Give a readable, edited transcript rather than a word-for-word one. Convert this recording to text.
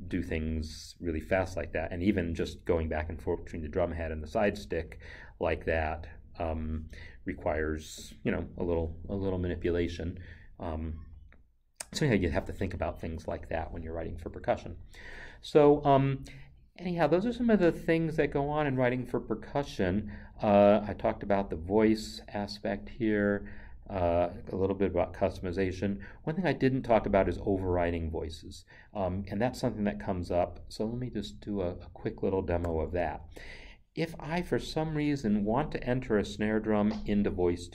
do things really fast like that, and even just going back and forth between the drum head and the side stick like that requires, you know, a little manipulation. So yeah, you have to think about things like that when you're writing for percussion. So anyhow, those are some of the things that go on in writing for percussion. I talked about the voice aspect here, a little bit about customization. One thing I didn't talk about is overriding voices, and that's something that comes up. So let me just do a quick little demo of that. If I, for some reason, want to enter a snare drum into Voice